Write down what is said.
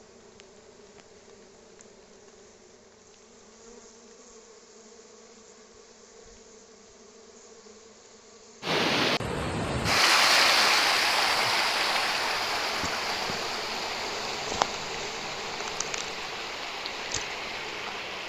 (no speech)